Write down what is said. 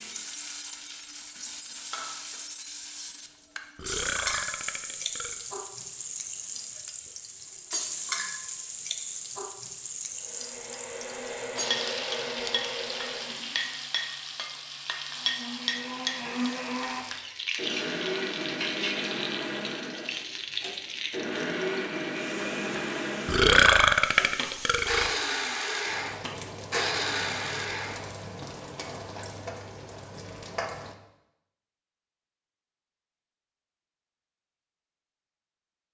(no speech)